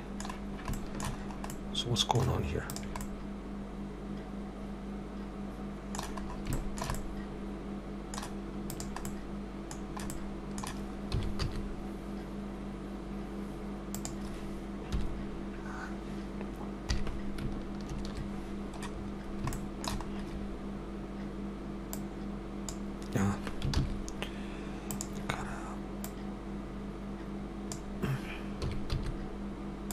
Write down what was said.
So what's going on here?